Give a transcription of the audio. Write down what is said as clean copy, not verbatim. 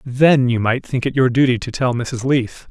Then you might think it your duty to tell Mrs. Leith.